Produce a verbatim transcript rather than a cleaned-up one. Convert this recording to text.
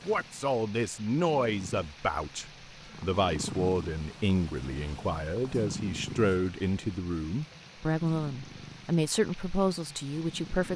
What's all this noise about? The Vice Warden angrily inquired as he strode into the room. Bragelonne, I made certain proposals to you which you perfectly